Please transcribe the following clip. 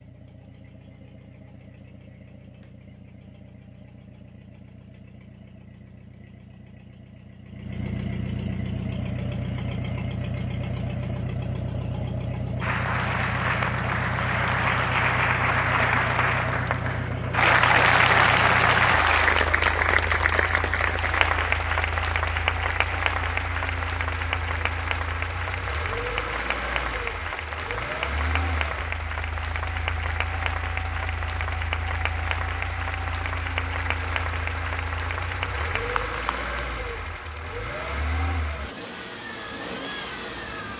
(no speech)